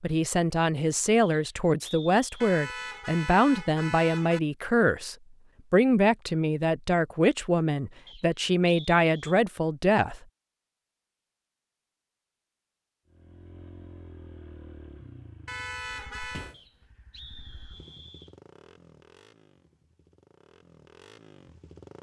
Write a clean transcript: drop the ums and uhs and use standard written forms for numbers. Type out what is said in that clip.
But he sent on his sailors towards the westward, and bound them by a mighty curse. Bring back to me that dark witch woman, that she may die a dreadful death.